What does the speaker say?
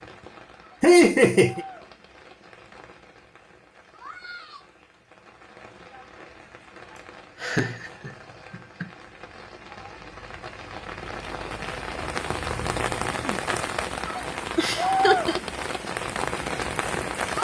Hey!